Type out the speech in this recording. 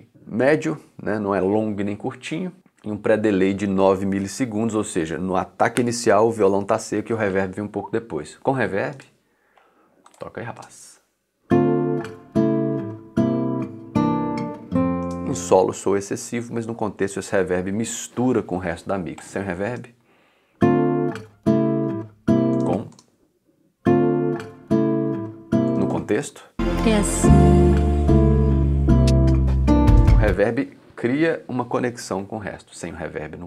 médio, né? Não é longo nem curtinho, e um pré-delay de 9 milissegundos, ou seja, no ataque inicial o violão tá seco e o reverb vem um pouco depois. Com reverb, toca aí, rapaz. Em solo sou excessivo, mas no contexto esse reverb mistura com o resto da mix. Sem reverb, com, no contexto, o reverb cria uma conexão com o resto. Sem o reverb não